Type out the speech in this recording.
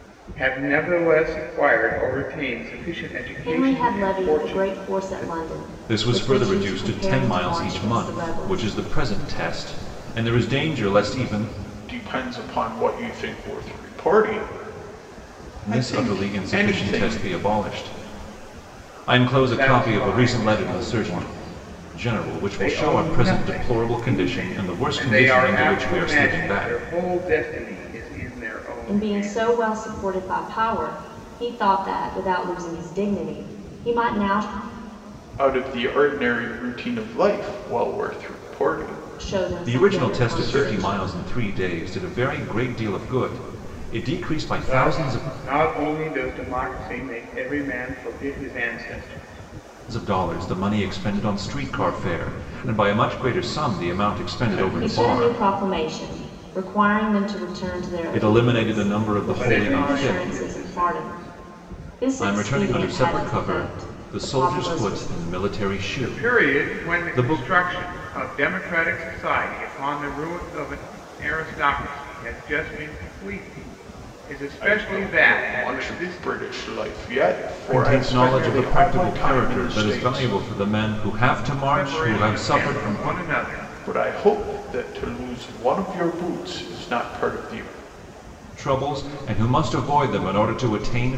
have nevertheless acquired or retained sufficient education. Henry had levied a great force at London. This was further reduced to 10 miles each month, which is the present test, and there is danger lest even... Depends upon what you think worth reporting. This utterly insufficient test be abolished. I enclose a copy of a recent letter to the Surgeon General, which will show our present deplorable condition and the worst condition into which we are slipping back. Their whole destiny is in their own. And being so well supported by power, he thought that, without losing his dignity, he might now, out of the ordinary routine of life, well worth reporting. The original test of 50 miles in 3 days did a very great deal of good. It decreased by thousands of... Not only does democracy make every man forget his ancestors of dollars the money expended on streetcar fare, and by a much greater sum the amount expended over the bar. A proclamation requiring them to return to their... It eliminated a number of the wholly unfit. I am returning under separate cover, the soldier's foot and the military shoe. The period when the construction of democratic society upon the ruins of an aristocracy has just been completed is especially that much of this British life yet contains knowledge of the practical character that is valuable for the men who have to march, who have suffered from one another. But I hope that to lose one of your boots is not part of the troubles, and who must avoid them in order to attain